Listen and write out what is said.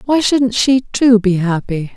Why shouldn't she too be happy?